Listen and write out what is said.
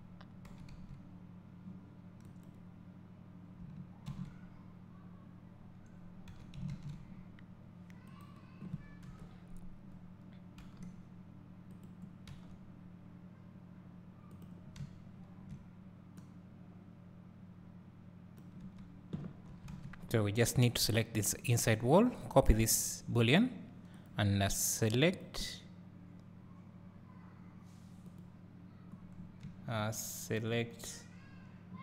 So we just need to select this inside wall, copy this boolean, and select